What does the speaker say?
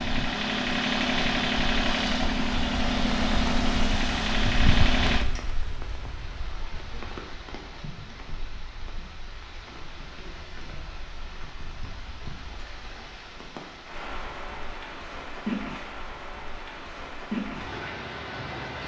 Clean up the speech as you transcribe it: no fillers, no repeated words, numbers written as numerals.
(no speech)